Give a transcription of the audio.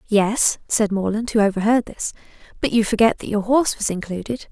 "Yes," said Morland, who overheard this, "but you forget that your horse was included."